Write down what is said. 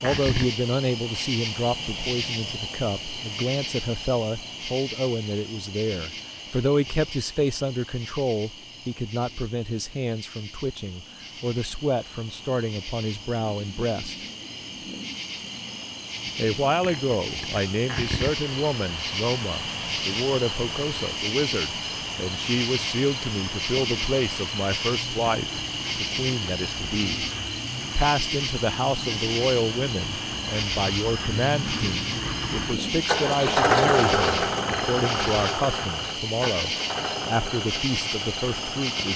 Although he had been unable to see him drop the poison into the cup, a glance at Hafela told Owen that it was there. For though he kept his face under control, he could not prevent his hands from twitching, or the sweat from starting upon his brow and breast. A while ago, I named a certain woman, Noma, the ward of Hokosa, the wizard, and she was sealed to me to fill the place of my first wife, the queen that is to be. Passed into the house of the royal women, and by your command, king, it was fixed that I should marry her, according to our customs, tomorrow, after the feast of the first fruits is